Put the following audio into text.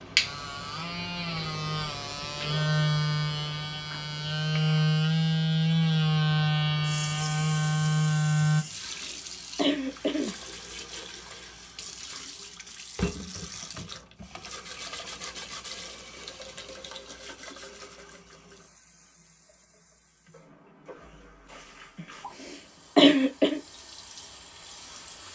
(no speech)